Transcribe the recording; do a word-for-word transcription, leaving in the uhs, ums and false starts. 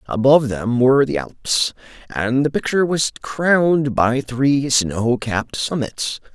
Above them were the Alps, and the picture was crowned by three snow-capped summits,